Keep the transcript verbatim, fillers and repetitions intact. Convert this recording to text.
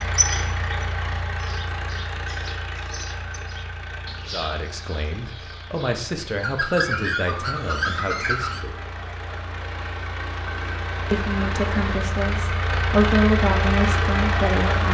Zod exclaimed, "O my sister, how pleasant is thy tale, and how tasteful." If you need to compass this, although the goblin is still better